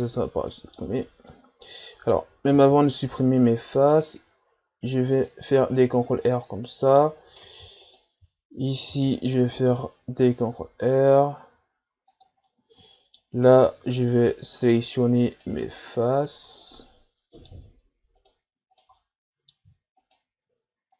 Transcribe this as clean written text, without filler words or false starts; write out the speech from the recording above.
ça va pas supprimer. Alors, même avant de supprimer mes faces, je vais faire des CTRL R comme ça. Ici, je vais faire des CTRL R. Là, je vais sélectionner mes faces.